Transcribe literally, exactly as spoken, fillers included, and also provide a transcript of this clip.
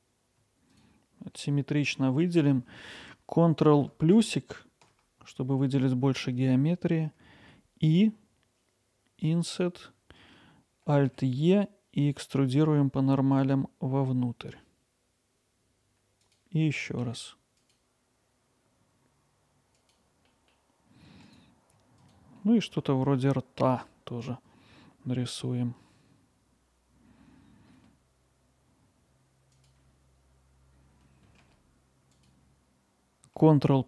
Симметрично выделим. контрол плюсик, чтобы выделить больше геометрии. И Insert, Alt-E и экструдируем по нормалям вовнутрь. И еще раз. Ну и что-то вроде рта тоже нарисуем. контрол